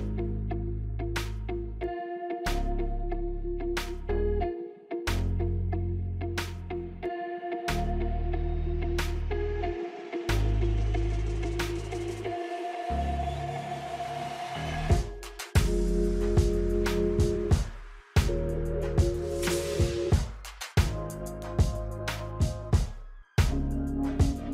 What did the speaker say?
(no speech)